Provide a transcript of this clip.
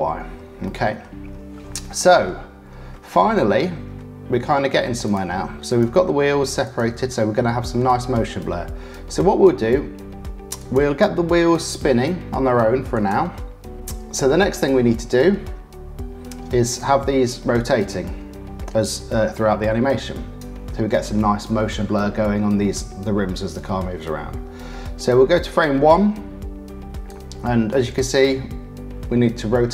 Y. Okay, so finally we're kind of getting somewhere now. So we've got the wheels separated, so we're going to have some nice motion blur. So what we'll do, we'll get the wheels spinning on their own for now. So the next thing we need to do is have these rotating as throughout the animation. So we get some nice motion blur going on the rims as the car moves around. So we'll go to frame 1, and as you can see, we need to rotate